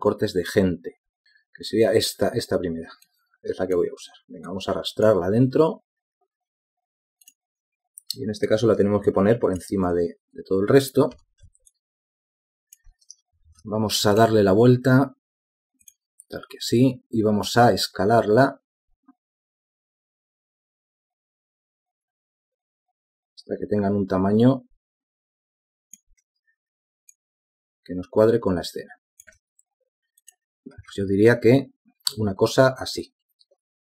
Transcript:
cortes de gente, que sería esta primera, es la que voy a usar. Venga, vamos a arrastrarla adentro. Y en este caso la tenemos que poner por encima de todo el resto. Vamos a darle la vuelta, tal que así, y vamos a escalarla hasta que tengan un tamaño que nos cuadre con la escena. Vale, pues yo diría que una cosa así.